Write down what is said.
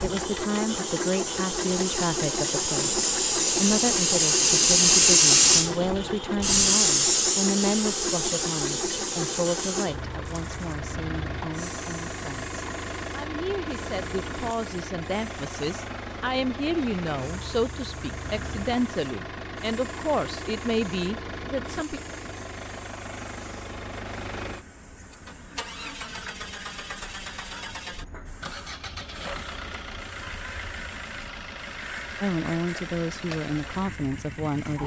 It was the time of the great half-yearly traffic of the place. Another impetus was given to business when the whalers returned in the autumn, and the men were flush of money, and full of delight at once more seeing home and friends. "I'm here," he said with pauses and emphasis. "I am here, you know, so to speak, accidentally. And of course it may be that some people..." Ellen, owing to those who were in the confidence of one or the